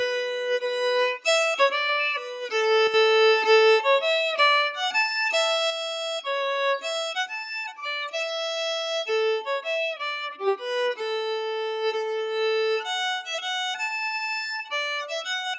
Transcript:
(no speech)